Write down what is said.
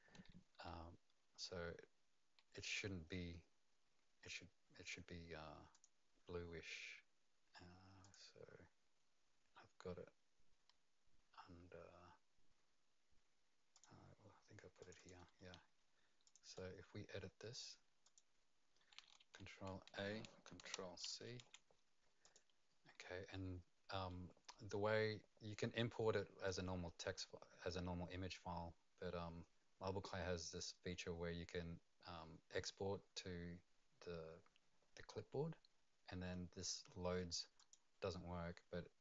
So it shouldn't be, it should be bluish. So I've got it under, I think I put it here, yeah. So if we edit this, Control A, Control C, okay, and the way you can import it as a normal text, as a normal image file, but Marble Clay has this feature where you can export to the clipboard, and then this loads doesn't work, but